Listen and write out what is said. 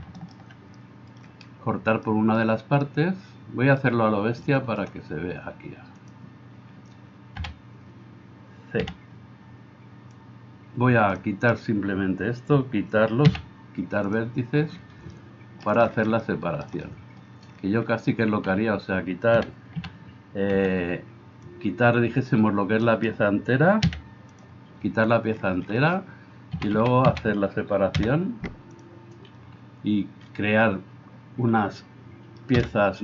cortar por una de las partes. Voy a hacerlo a lo bestia para que se vea aquí. C. Voy a quitar simplemente esto, quitar vértices para hacer la separación. Que yo casi que es lo que haría, o sea, quitar, dijésemos lo que es la pieza entera, quitar la pieza entera y luego hacer la separación y crear unas piezas